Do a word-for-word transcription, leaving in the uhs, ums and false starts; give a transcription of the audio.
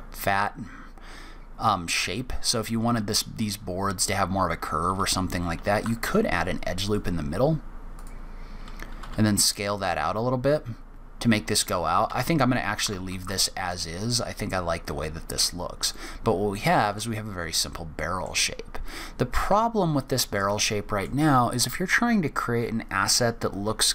fat um, shape. So if you wanted this these boards to have more of a curve or something like that, you could add an edge loop in the middle and then scale that out a little bit to make this go out. I think I'm going to actually leave this as is. I think I like the way that this looks. But what we have is we have a very simple barrel shape. The problem with this barrel shape right now is if you're trying to create an asset that looks